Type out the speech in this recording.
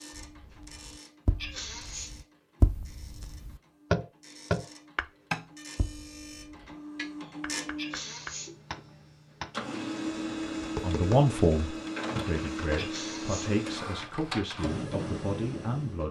Under one form, the baby bread partakes as copiously of the body and blood